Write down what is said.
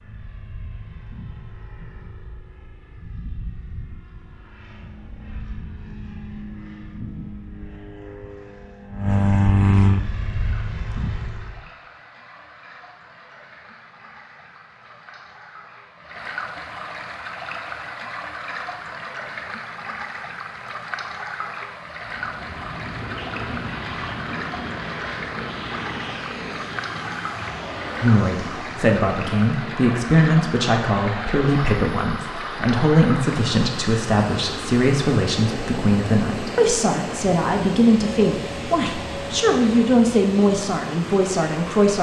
Annoyed, said Barbicane, the experiments which I call purely paper ones, and wholly insufficient to establish serious relations with the Queen of the Night. Moissart, said I, beginning to feel. Why, surely you don't say Moissart and Voissart and Croissart